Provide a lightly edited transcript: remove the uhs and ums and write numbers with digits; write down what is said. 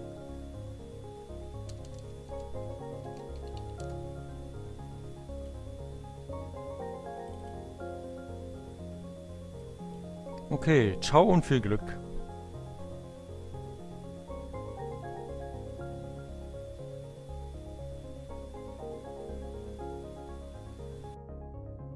Okay, ciao und viel Glück.